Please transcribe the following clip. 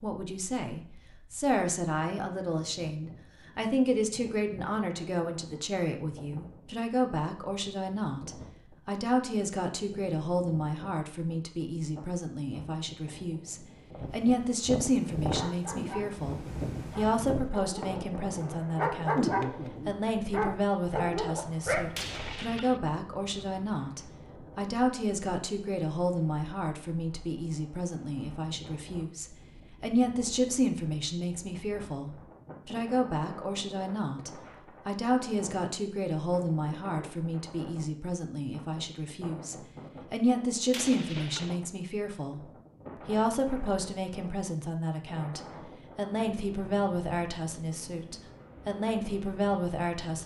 "What would you say?" "Sir," said I, a little ashamed, "I think it is too great an honour to go into the chariot with you. Should I go back, or should I not? I doubt he has got too great a hold in my heart for me to be easy presently if I should refuse. And yet this gypsy information makes me fearful." He also proposed to make him presents on that account. At length he prevailed with Artas in his suit. "Should I go back, or should I not? I doubt he has got too great a hold in my heart for me to be easy presently if I should refuse. And yet this gypsy information makes me fearful. Should I go back, or should I not? I doubt he has got too great a hold in my heart for me to be easy presently if I should refuse. And yet this gypsy information makes me fearful." He also proposed to make him presents on that account. At length he prevailed with Artas in his suit.